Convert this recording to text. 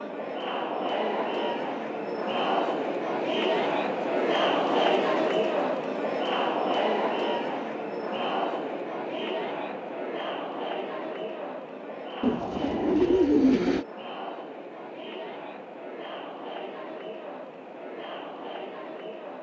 (no speech)